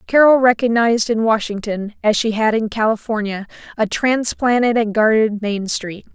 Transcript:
Carol recognized in Washington, as she had in California, a transplanted and guarded Main Street.